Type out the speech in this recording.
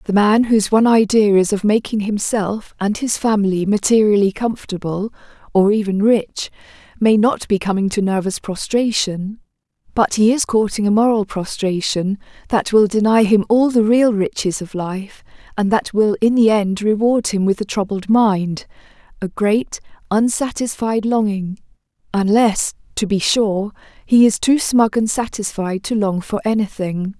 The man whose one idea is of making himself and his family materially comfortable, or even rich, may not be coming to nervous prostration, but he is courting a moral prostration that will deny him all the real riches of life, and that will in the end reward him with a troubled mind, a great, unsatisfied longing, unless, to be sure, he is too smug and satisfied to long for anything.